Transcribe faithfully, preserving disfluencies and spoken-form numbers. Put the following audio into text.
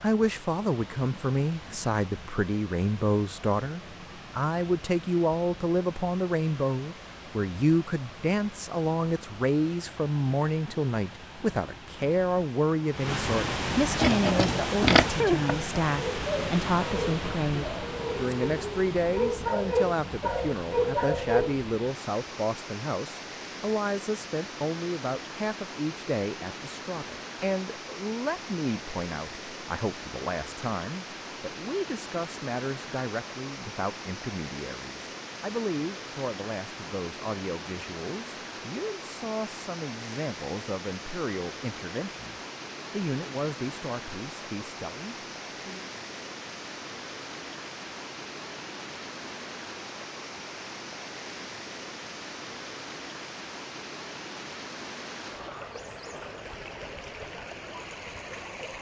"I wish father would come for me," sighed the pretty Rainbow's daughter. "I would take you all to live upon the rainbow, where you could dance along its rays from morning till night, without a care or worry of any sort." Miss Channing was the oldest teacher on the staff, and taught the fifth grade. During the next three days, until after the funeral at the shabby little South Boston house, Eliza spent only about half of each day at the Strata. And let me point out, I hope for the last time, that we discuss matters directly without intermediaries. I believe, toward the last of those audio-visuals, you saw some examples of imperial intervention. The unit was the star piece, the Stellan.